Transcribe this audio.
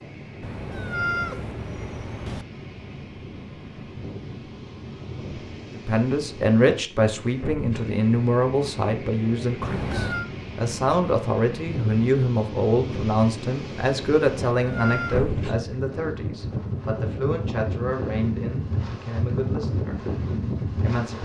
Stupendous, enriched by sweeping into the innumerable sight by yews and creeks. A sound authority who knew him of old pronounced him as good at telling an anecdote as in the 30s, but the fluent chatterer reined in and became a good listener.